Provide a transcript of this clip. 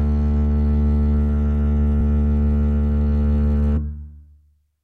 (no speech)